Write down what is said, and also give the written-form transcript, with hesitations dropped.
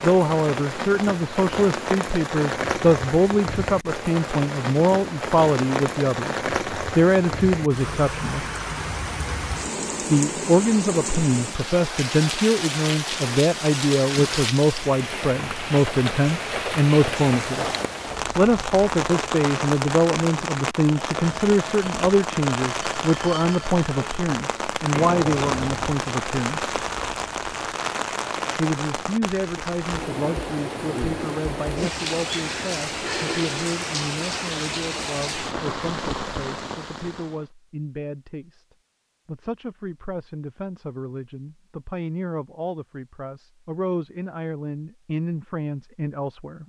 Though, however, certain of the socialist newspapers thus boldly took up a standpoint of moral equality with the others. Their attitude was exceptional. The organs of opinion professed a genteel ignorance of that idea which was most widespread, most intense, and most formative. Let us halt at this phase in the development of the thing to consider certain other changes which were on the point of appearance, and why they were on the point of appearance. He would refuse advertisements of luxuries to a paper read by half the wealthier class if he had heard in the National Radio Club or some such place that the paper was in bad taste. With such a free press in defense of religion, the pioneer of all the free press arose in Ireland and in France and elsewhere.